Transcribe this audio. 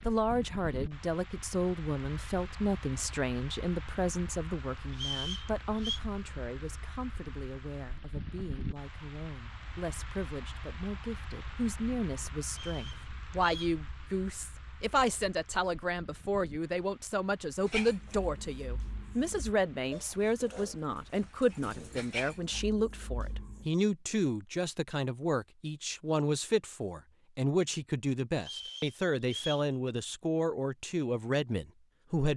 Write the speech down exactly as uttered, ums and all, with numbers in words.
The large-hearted, delicate-souled woman felt nothing strange in the presence of the working man, but on the contrary was comfortably aware of a being like her own, less privileged but more gifted, whose nearness was strength. Why, you goose. If I send a telegram before you, they won't so much as open the door to you. Missus Redmayne swears it was not, and could not have been there when she looked for it. He knew, too, just the kind of work each one was fit for, and which he could do the best. May third, they fell in with a score or two of Redmen, who had